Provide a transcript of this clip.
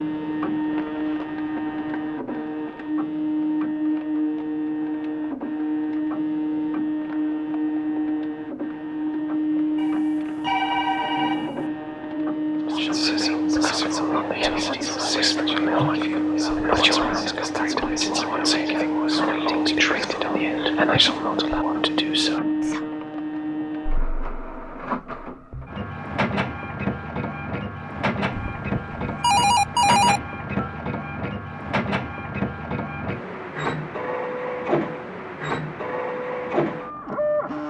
And I shall not allow him to do so.